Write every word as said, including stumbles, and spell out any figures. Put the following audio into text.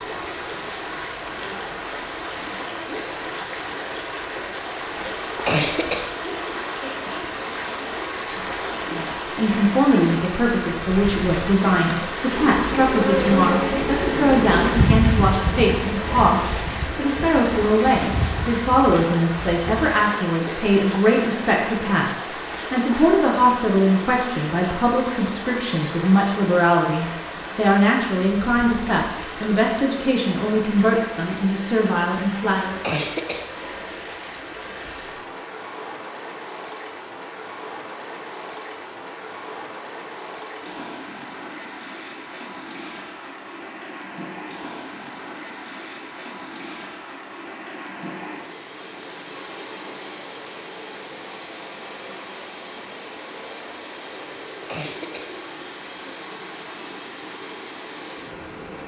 In conformity with the purposes for which it was designed, the cat struck with its remark, set the sparrow down and began to wash his face with his paw. So the sparrow flew away. His followers in this place ever afterwards paid great respect to cats, and supported the hospital in question by public subscriptions with much liberality. They are naturally inclined to theft, and the best education only converts them into servile and flattered.